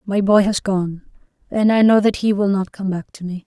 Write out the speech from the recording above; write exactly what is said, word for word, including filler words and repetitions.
My boy has gone, and I know that he will not come back to me.